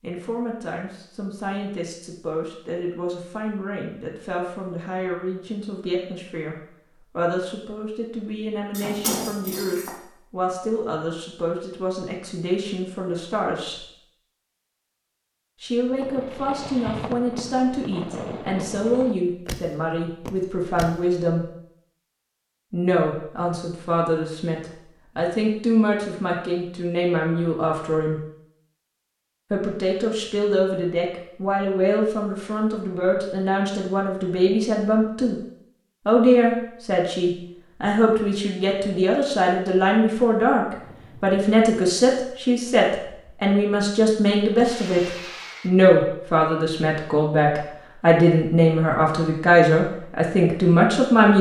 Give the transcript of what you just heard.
In former times, some scientists supposed that it was a fine rain that fell from the higher regions of the atmosphere, while others supposed it to be an emanation from the earth, while still others supposed it was an exudation from the stars. "She'll wake up fast enough when it's time to eat, and so will you," said Marie, with profound wisdom. "No," answered Father the Smith. "I think too much of my king to name my mule after him." Her potatoes spilled over the deck, while a wail from the front of the boat announced that one of the babies had bumped too. "Oh dear," said she, "I hoped we should get to the other side of the line before dark, but if Netteke's set, she's set, and we must just make the best of it." "No," Father the Smith called back, "I didn't name her after the Kaiser. I think too much of my mule."